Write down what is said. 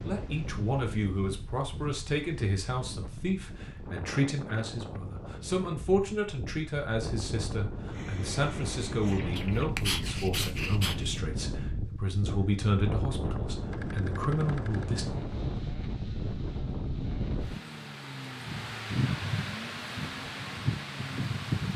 Let each one of you who is prosperous take into his house some thief, and entreat him as his brother, some unfortunate entreater as his sister, and San Francisco will need no police force and no magistrates. The prisons will be turned into hospitals, and the criminal will disappear.